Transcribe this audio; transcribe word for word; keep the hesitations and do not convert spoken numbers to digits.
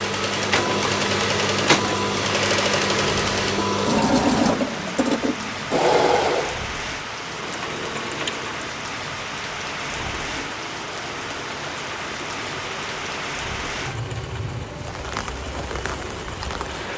(no speech)